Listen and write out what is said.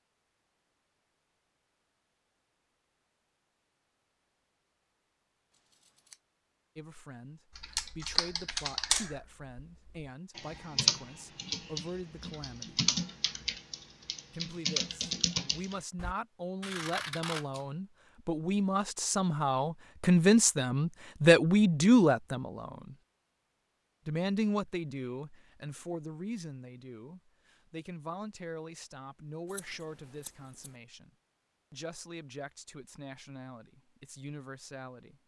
Gave a friend, betrayed the plot to that friend, and, by consequence, averted the calamity. Simply this: we must not only let them alone, but we must somehow convince them that we do let them alone. Demanding what they do, and for the reason they do, they can voluntarily stop nowhere short of this consummation, justly object to its nationality, its universality,